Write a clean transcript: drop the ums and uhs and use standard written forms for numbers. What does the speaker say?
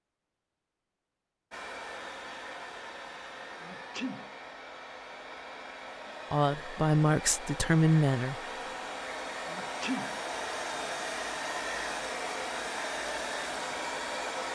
Awed by Mark's determined manner.